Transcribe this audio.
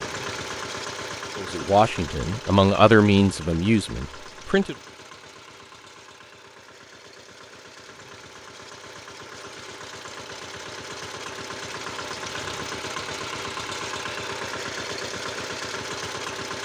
At Washington, among other means of amusement, printed.